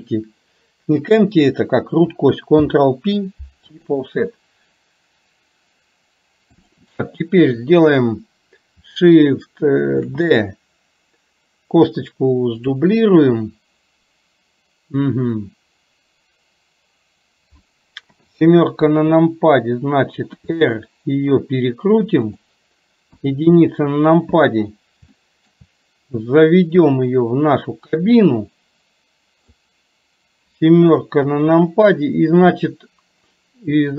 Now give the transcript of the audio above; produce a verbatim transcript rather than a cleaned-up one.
Sneak Empty это как root кость контрол-P, тип offset. Теперь сделаем Shift-D. Косточку сдублируем. Угу. Семерка на нампаде, значит R ее перекрутим. Единица на нампаде. Заведем ее в нашу кабину. Семерка на нампаде и значит и